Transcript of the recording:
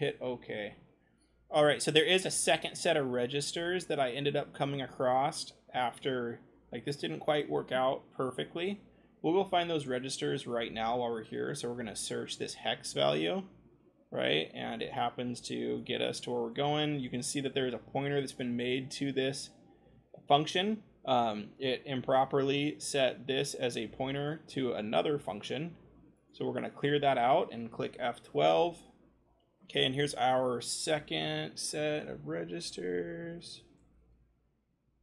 Hit OK. All right, so there is a second set of registers that I ended up coming across after, like, this didn't quite work out perfectly. We'll go find those registers right now while we're here. So we're going to search this hex value, right? And it happens to get us to where we're going. You can see that there's a pointer that's been made to this function. It improperly set this as a pointer to another function. So we're going to clear that out and click F12. Okay, and here's our second set of registers.